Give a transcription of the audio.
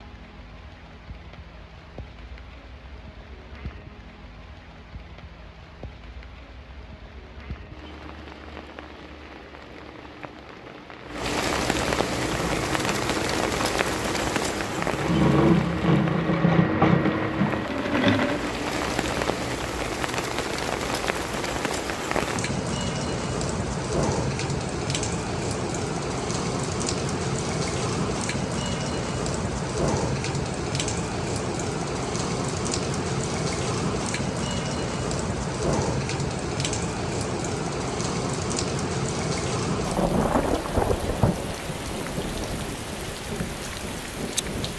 (no speech)